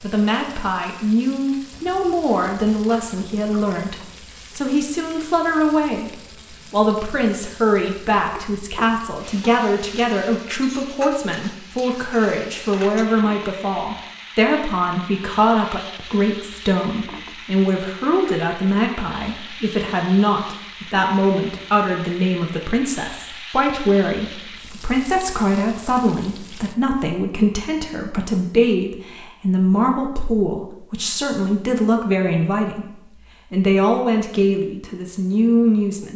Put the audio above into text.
But the magpie knew no more than the lesson he had learnt, so he soon fluttered away, while the prince hurried back to his castle to gather together a troop of horsemen full of courage for whatever might befall. Thereupon he caught up a great stone and would have hurled it at the magpie if it had not at that moment uttered the name of the princess. Quite weary, the princess cried out suddenly that nothing would content her but to bathe in the marble pool, which certainly did look very inviting, and they all went gaily to this new amusement.